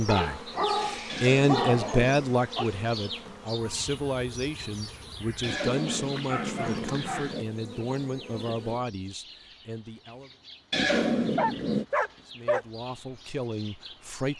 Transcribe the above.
by. And as bad luck would have it, our civilization, which has done so much for the comfort and adornment of our bodies, and the has made lawful killing frightful.